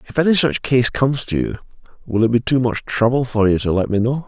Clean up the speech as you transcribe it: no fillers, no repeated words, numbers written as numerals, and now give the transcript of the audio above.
If any such case comes to you, will it be too much trouble for you to let me know?